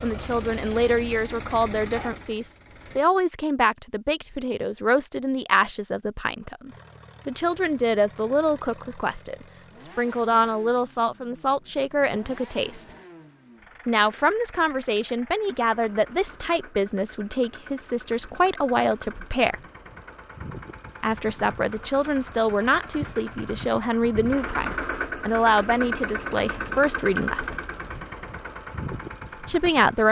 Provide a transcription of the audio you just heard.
When the children in later years recalled their different feasts, they always came back to the baked potatoes roasted in the ashes of the pine cones. The children did as the little cook requested, sprinkled on a little salt from the salt shaker, and took a taste. Now, from this conversation, Benny gathered that this type business would take his sisters quite a while to prepare. After supper, the children still were not too sleepy to show Henry the new primer and allow Benny to display his first reading lesson. Chipping out the